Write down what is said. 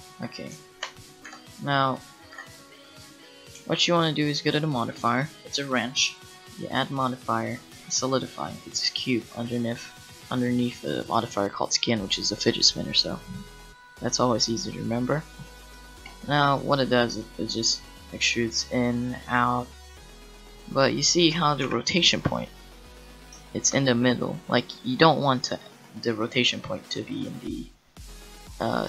Okay. Now, what you want to do is go to the modifier. It's a wrench. You add modifier, solidify. It's a cube underneath a modifier called skin, which is a fidget spinner. So that's always easy to remember. Now, what it does is it just extrudes in, out. But you see how the rotation point, it's in the middle. Like, you don't want the rotation point to be in the